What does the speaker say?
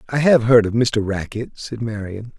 "I have heard of Mr. Racket," said Marian.